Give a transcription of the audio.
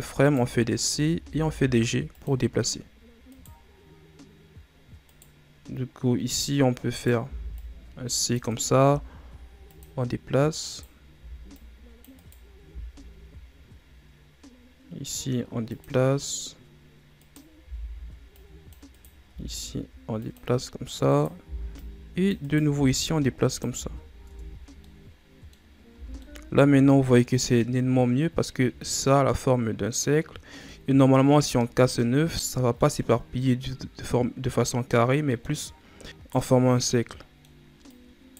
frame, on fait des C et on fait des G pour déplacer. Du coup, ici, on peut faire un C comme ça. On déplace. Ici, on déplace. Ici, on déplace comme ça. Et de nouveau, ici, on déplace comme ça. Là, maintenant, vous voyez que c'est nettement mieux parce que ça a la forme d'un cercle. Et normalement, si on casse 9, ça ne va pas s'éparpiller de façon carrée, mais plus en formant un cercle.